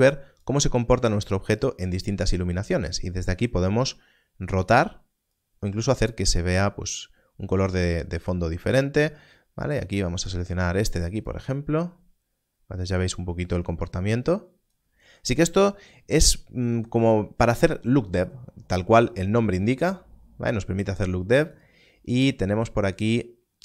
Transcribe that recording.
ver cómo se comporta nuestro objeto en distintas iluminaciones. Y desde aquí podemos rotar o incluso hacer que se vea pues, un color de fondo diferente. ¿Vale? Aquí vamos a seleccionar este de aquí, por ejemplo. Entonces ya veis un poquito el comportamiento. Así que esto es como para hacer look dev, tal cual el nombre indica. ¿Vale? Nos permite hacer look dev. Y tenemos por aquí